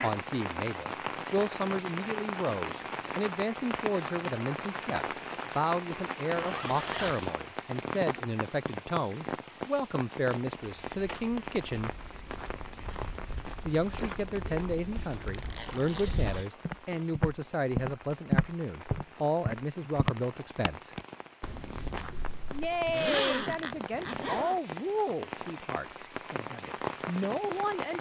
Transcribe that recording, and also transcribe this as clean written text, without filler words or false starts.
On seeing Mabel, Will Sommers immediately rose, and advancing towards her with a mincing step, bowed with an air of mock ceremony, and said in an affected tone, "Welcome, fair mistress, to the King's kitchen." The youngsters get their 10 days in the country, learn good manners, and Newport society has a pleasant afternoon, all at Mrs. Rockerbilt's expense. "Nay, that is against all rules, sweetheart," said Harriet. "No one